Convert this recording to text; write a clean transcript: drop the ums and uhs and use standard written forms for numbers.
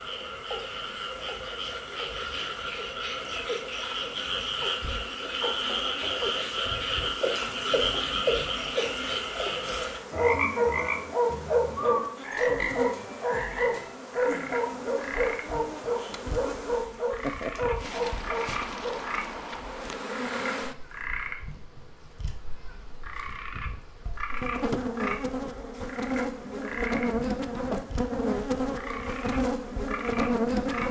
(no speech)